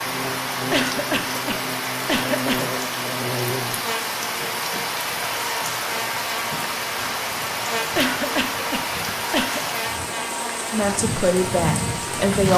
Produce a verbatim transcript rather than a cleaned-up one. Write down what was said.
Now to put it back, and they